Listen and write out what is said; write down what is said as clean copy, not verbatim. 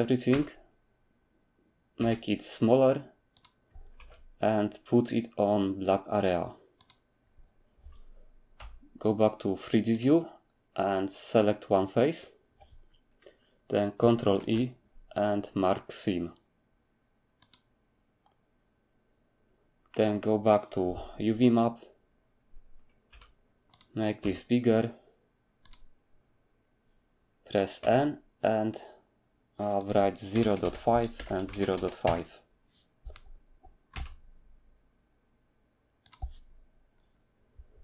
everything, make it smaller and put it on black area. Go back to 3D view and select one face, then Ctrl E and mark seam. Then go back to UV map, make this bigger, press N and write 0.5 and 0.5.